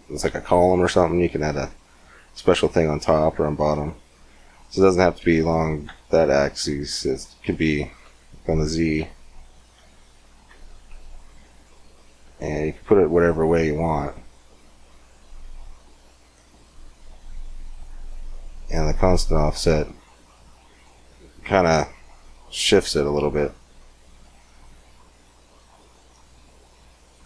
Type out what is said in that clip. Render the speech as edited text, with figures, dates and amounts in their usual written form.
it's like a column or something, you can add a special thing on top or on bottom. So it doesn't have to be along that axis, it could be on the Z. And you can put it whatever way you want. And the constant offset kind of shifts it a little bit.